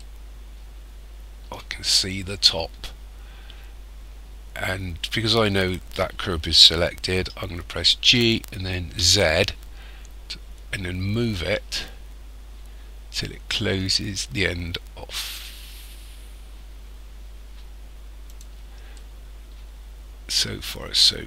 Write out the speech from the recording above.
I can see the top, and because I know that curve is selected, I'm going to press G and then Z and then move it till it closes the end off. So far so